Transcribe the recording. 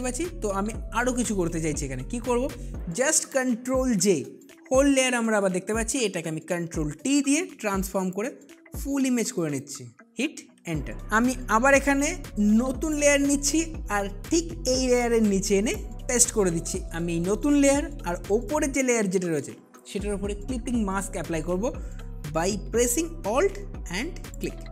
পাচ্ছি। তো আমি আরও কিছু করতে চাইছি, এখানে কি করব, just control J, whole layer আমরা আবার দেখতে পাচ্ছি, এটাকে আমি কন্ট্রোল টি দিয়ে ট্রান্সফর্ম করে ফুল ইমেজ করে নিচ্ছি, হিট এন্টার। আমি আবার এখানে নতুন লেয়ার নিচ্ছি আর ঠিক এই লেয়ারের নিচে এনে পেস্ট করে দিচ্ছি আমি এই নতুন লেয়ার, আর ওপরের যে লেয়ার যেটা রয়েছে সেটার উপরে ক্লিপিং মাস্ক অ্যাপ্লাই করব by pressing alt and click.